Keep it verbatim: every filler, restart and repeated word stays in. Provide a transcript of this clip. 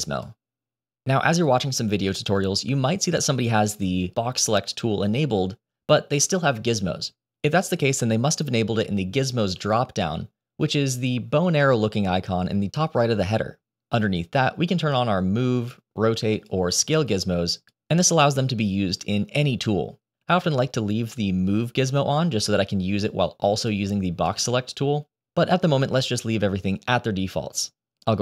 smell. Now, as you're watching some video tutorials, you might see that somebody has the box select tool enabled, but they still have gizmos. If that's the case, then they must have enabled it in the gizmos dropdown, which is the bow and arrow looking icon in the top right of the header. Underneath that, we can turn on our move, rotate, or scale gizmos, and this allows them to be used in any tool. I often like to leave the move gizmo on just so that I can use it while also using the box select tool, but at the moment, let's just leave everything at their defaults.